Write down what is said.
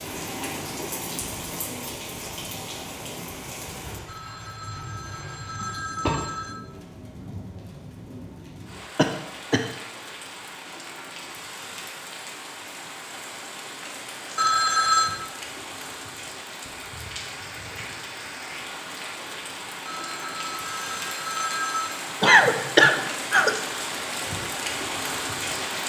(no speech)